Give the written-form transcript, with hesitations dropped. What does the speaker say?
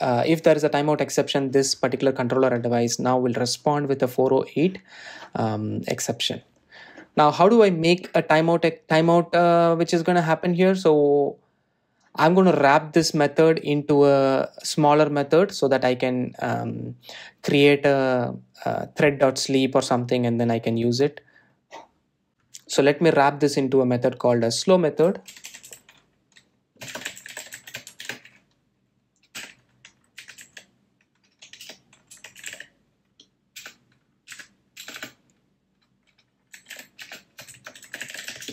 if there is a timeout exception, this particular controller and device now will respond with a 408 exception. Now, how do I make a timeout which is going to happen here? So I'm going to wrap this method into a smaller method so that I can create a thread.sleep or something, and then I can use it. So let me wrap this into a method called a slow method.